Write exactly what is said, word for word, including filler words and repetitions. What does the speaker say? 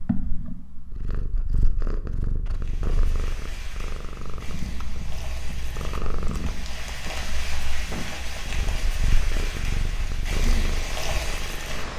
(no speech)